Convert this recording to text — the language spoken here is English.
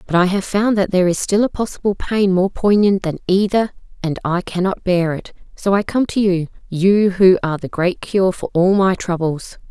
but I have found that there is still a possible pain more poignant than either, and I cannot bear it. So I come to you, you who are the great cure for all my troubles.